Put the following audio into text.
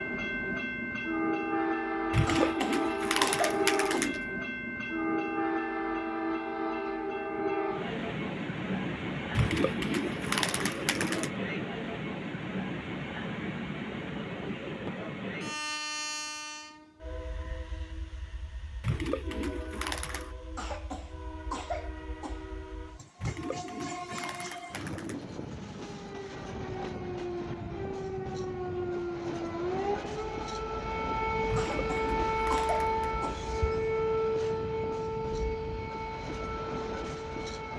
(no speech)